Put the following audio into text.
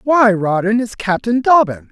Why, Rawdon, it's Captain Dobbin.